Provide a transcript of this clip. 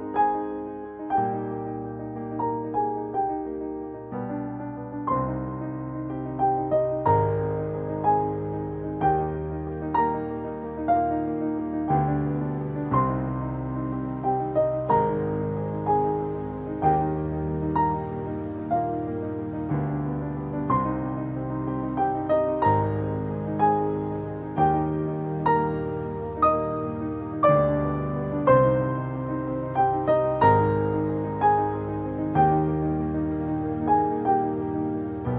(no speech)